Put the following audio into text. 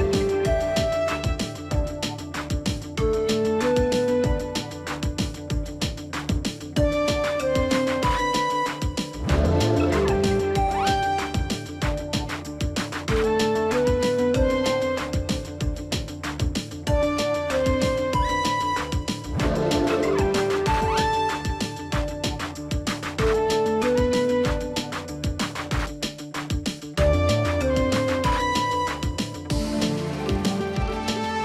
(no speech)